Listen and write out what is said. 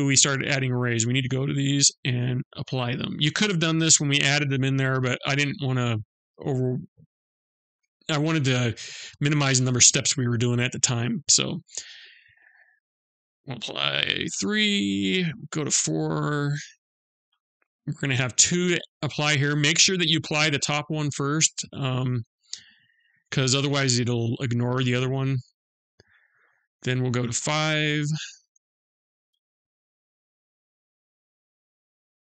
we started adding arrays. We need to go to these and apply them. You could have done this when we added them in there, but I didn't want to I wanted to minimize the number of steps we were doing at the time. So apply 3, go to 4. We're going to have 2 to apply here. Make sure that you apply the top one first, because otherwise it'll ignore the other one. Then we'll go to 5.